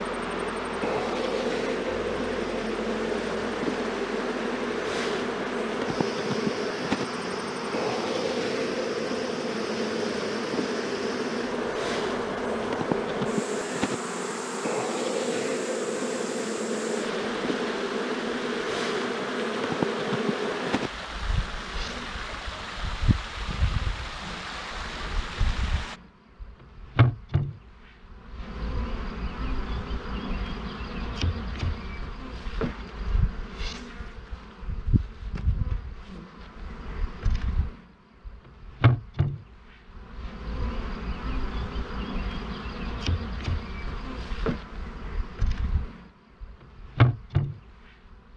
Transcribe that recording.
(no speech)